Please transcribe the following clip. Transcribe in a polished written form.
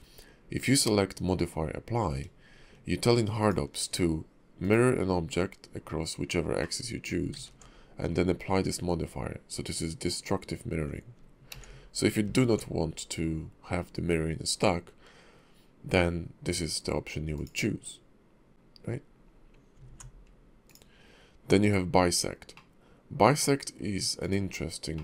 If you select Modify Apply, you're telling HardOps to mirror an object across whichever axis you choose, and then apply this modifier. So this is destructive mirroring. So if you do not want to have the mirror in a stack, then this is the option you would choose, right? Then you have bisect. Bisect is an interesting